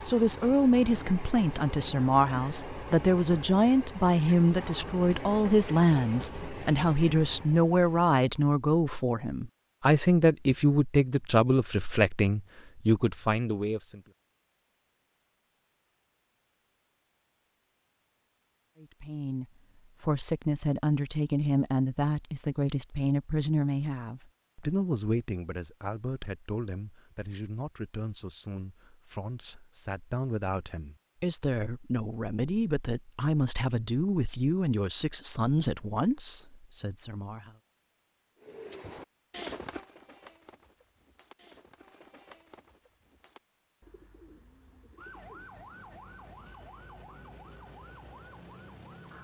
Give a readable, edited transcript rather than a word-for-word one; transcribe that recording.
So this earl made his complaint unto Sir Marhaus that there was a giant by him that destroyed all his lands, and how he durst nowhere ride nor go for him. I think that if you would take the trouble of reflecting, you could find a way of simplifying. Great pain, for sickness had undertaken him, and that is the greatest pain a prisoner may have. Dinner was waiting, but as Albert had told him that he should not return so soon, Franz sat down without him. Is there no remedy but that I must have ado with you and your 6 sons at once? Said Sir Marhaus.